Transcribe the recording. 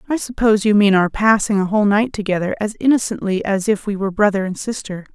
I suppose you mean our passing a whole night together as innocently as if we were brother and sister.